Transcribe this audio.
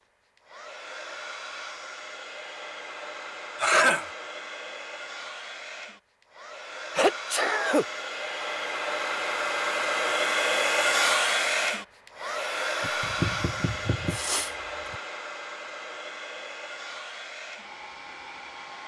(no speech)